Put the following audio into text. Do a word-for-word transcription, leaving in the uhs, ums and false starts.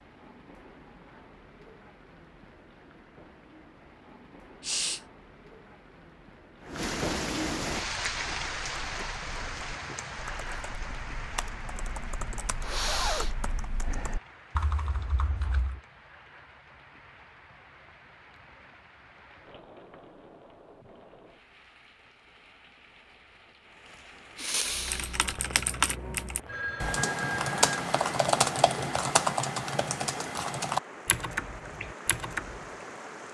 (no speech)